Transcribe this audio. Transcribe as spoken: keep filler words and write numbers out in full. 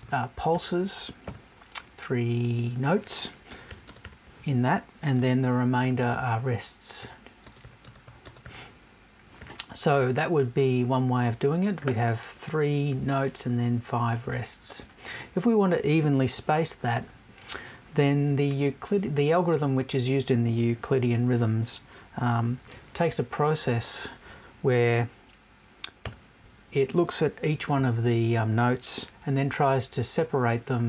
uh, pulses, three notes in that, and then the remainder are rests. So that would be one way of doing it. We'd have three notes and then five rests. If we want to evenly space that, then the Euclid the algorithm which is used in the Euclidean rhythms um, takes a process where it looks at each one of the um, notes and then tries to separate them